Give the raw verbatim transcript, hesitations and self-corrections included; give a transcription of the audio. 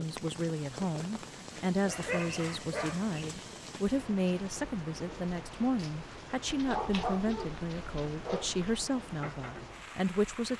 was really at home, and as the phrase is, was denied, would have made a second visit the next morning had she not been prevented by a cold which she herself now got, and which was a